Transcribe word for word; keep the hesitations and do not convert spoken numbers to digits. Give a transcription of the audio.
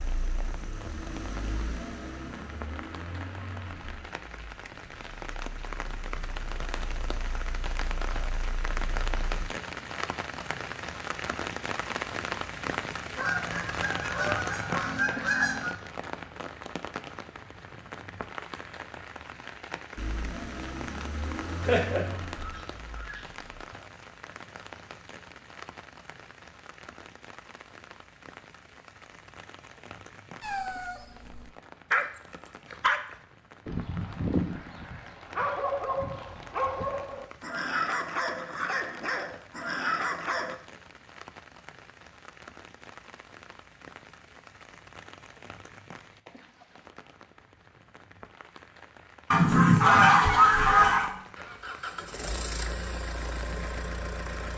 (no speech)